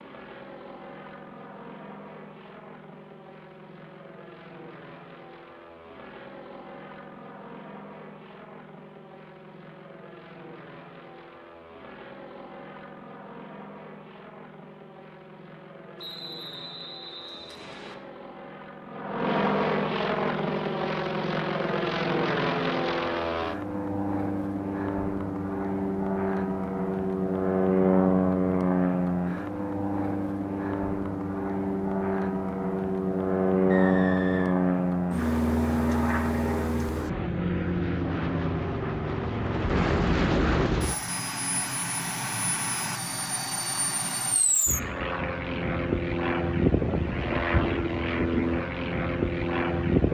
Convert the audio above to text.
(no speech)